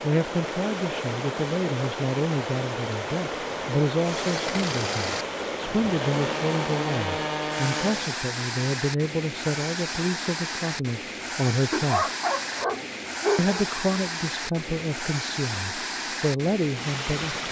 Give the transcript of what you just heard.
They have contrived to show that the lady has not only got into their debt, but has also swindled them according to law, and consequently they have been able to set all the police of the continent on her track. They had the chronic discomfort of concealment, where Letty had but a